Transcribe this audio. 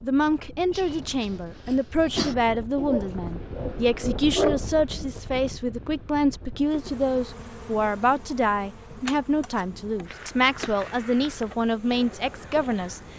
The monk entered the chamber and approached the bed of the wounded man. The executioner searched his face with the quick glance peculiar to those who are about to die and have no time to lose. Maxwell, as the niece of one of Maine's ex-governors,